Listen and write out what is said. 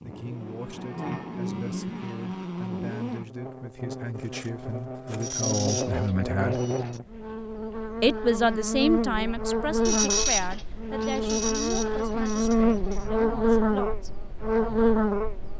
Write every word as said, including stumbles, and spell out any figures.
The king washed it as best he could and bandaged it with his handkerchief and with the towel the hermit had. It was at the same time expressly declared that there should be no first magistrate in the House of Lords.